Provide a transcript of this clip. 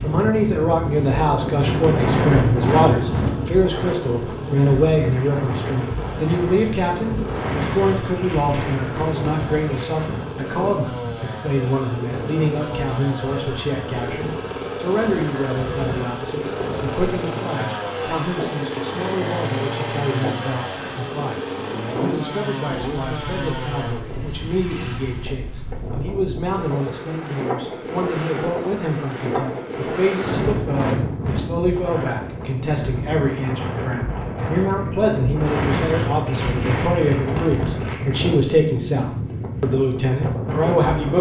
From underneath the rock near the house gushed forth a spring, whose waters, clear as crystal, ran away in a rippled stream. "Then you believe, Captain, that Corinth could be lost and our cause not greatly suffer?" "I called him," explained one of the men, leading up Calhoun's horse, which he had captured. "Surrender, you rebel," called the officer, and quick as a flash, Calhoun snatched a small revolver which he carried in his belt and fired. It was discovered by his friend, the Federal cavalry, which immediately gave chase, and he was mounted on a splendid horse, one that he had brought with him from Kentucky. With faces to the foe, they slowly fell back, contesting every inch of ground. Near Mount Pleasant he met a Confederate officer with a party of recruits, which he was taking south. The lieutenant, "For I will have you both